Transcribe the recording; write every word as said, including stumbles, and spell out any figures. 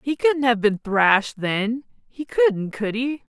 He couldn't have been thrashed then. He couldn't, could he?